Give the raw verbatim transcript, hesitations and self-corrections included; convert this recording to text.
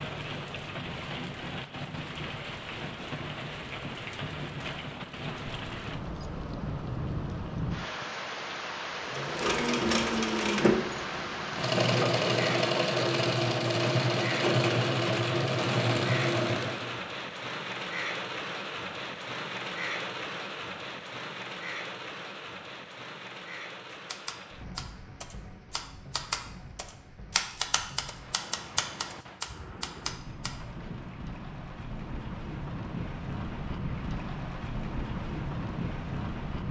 (no speech)